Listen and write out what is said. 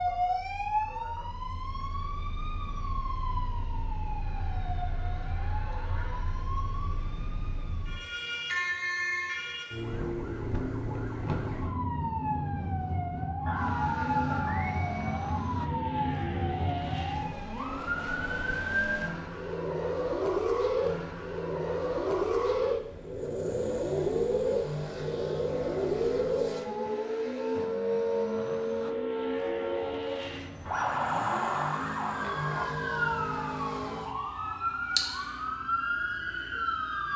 (no speech)